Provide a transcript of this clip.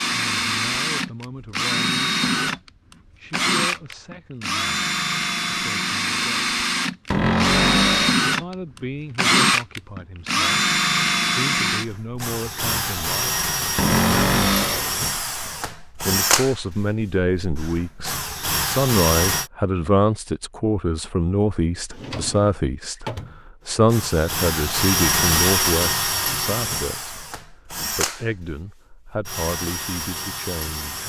Now, at the moment of writing, should be a second the pilot, being who has occupied himself, seemed to be of no more account in life. In the course of many days and weeks, sunrise had advanced its quarters from northeast to southeast. Sunset had receded from northwest to southwest, but Egdon had hardly heeded the change.